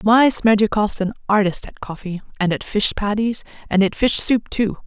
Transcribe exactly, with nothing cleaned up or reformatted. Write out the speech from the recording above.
Why is Smerdyakov's an artist at coffee, and at fish patties, and at fish soup too?